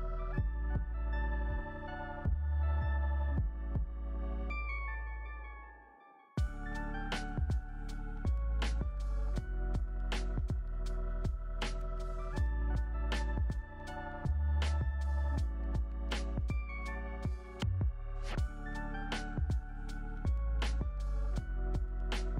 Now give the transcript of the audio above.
(no speech)